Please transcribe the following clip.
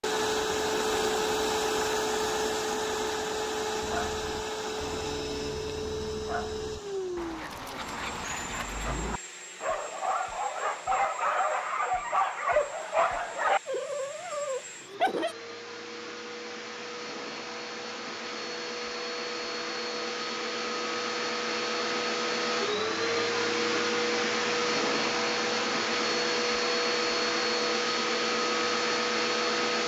(no speech)